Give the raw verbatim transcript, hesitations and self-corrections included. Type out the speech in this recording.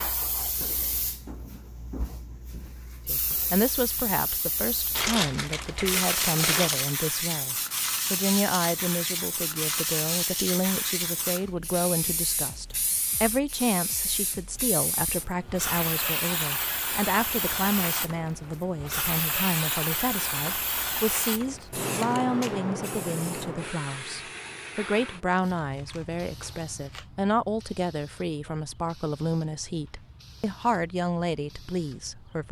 And this was perhaps the first time that the two had come together in this way. Virginia eyed the miserable figure of the girl with a feeling that she was afraid would grow into disgust. Every chance she could steal after practice hours were over, and after the clamorous demands of the boys upon her time were fully satisfied, was seized to fly on the wings of the wind to the flowers. Her great brown eyes were very expressive, and not altogether free from a sparkle of luminous heat. A hard young lady to please, her